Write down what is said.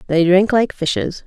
They drink like fishes.